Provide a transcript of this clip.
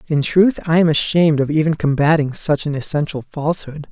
In truth, I am ashamed of even combating such an essential falsehood.